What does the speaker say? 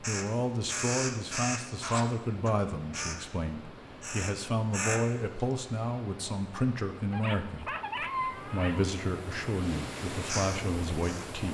They were all destroyed as fast as Father could buy them, she explained. He has found the boy a post now with some printer in America, my visitor assured me with a flash of his white teeth.